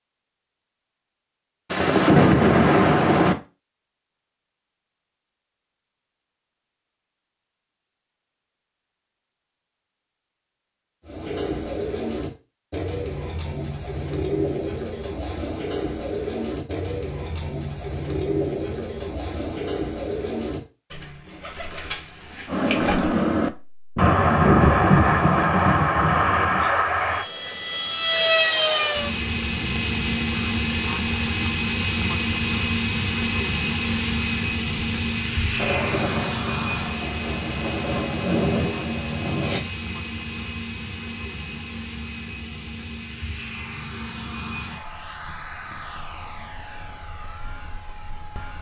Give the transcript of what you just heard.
(no speech)